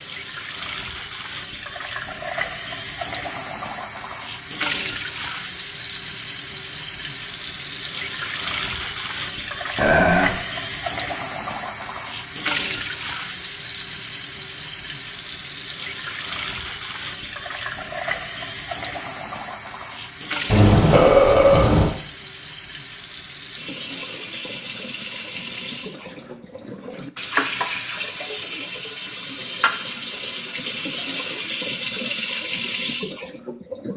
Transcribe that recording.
(no speech)